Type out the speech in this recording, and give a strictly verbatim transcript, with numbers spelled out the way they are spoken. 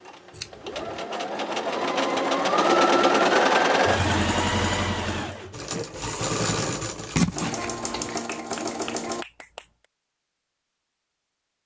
(no speech)